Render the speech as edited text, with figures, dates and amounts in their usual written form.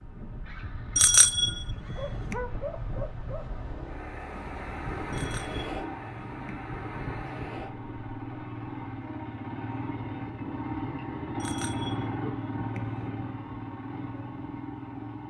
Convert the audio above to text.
(no speech)